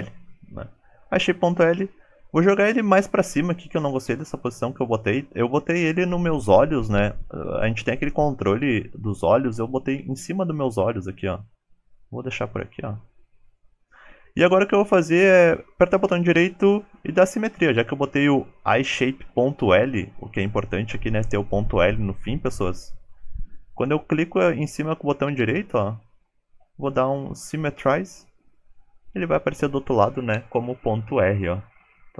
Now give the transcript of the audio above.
né? Achei ponto L. Vou jogar ele mais pra cima aqui, que eu não gostei dessa posição que eu botei. Eu botei ele nos meus olhos, né? A gente tem aquele controle dos olhos, eu botei em cima dos meus olhos aqui, ó. Vou deixar por aqui, ó. E agora o que eu vou fazer é apertar o botão direito e dar simetria. Já que eu botei o EyeShape.L, o que é importante aqui, né? Ter o ponto L no fim, pessoas. Quando eu clico em cima com o botão direito, ó, vou dar um Symmetrize. Ele vai aparecer do outro lado, né? Como ponto R, ó.